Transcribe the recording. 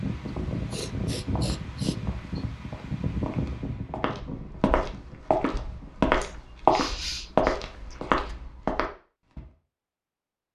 (no speech)